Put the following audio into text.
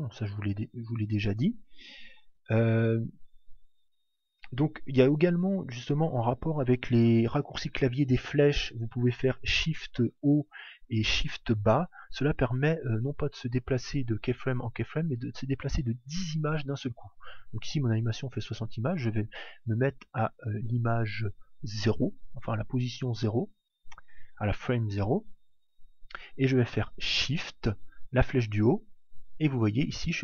Bon, ça je vous l'ai déjà dit. Donc il y a également justement en rapport avec les raccourcis clavier des flèches, vous pouvez faire Shift haut et Shift bas. Cela permet non pas de se déplacer de keyframe en keyframe, mais de se déplacer de 10 images d'un seul coup. Donc ici mon animation fait 60 images, je vais me mettre à l'image 0, enfin à la position 0, à la frame 0, et je vais faire Shift, la flèche du haut, et vous voyez ici je